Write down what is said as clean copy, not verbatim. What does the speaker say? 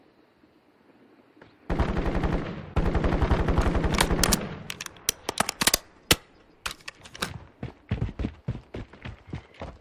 (no speech)